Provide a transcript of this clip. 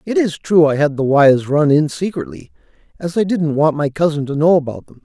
It is true I had the wires run in secretly, as I didn't want my cousin to know about them.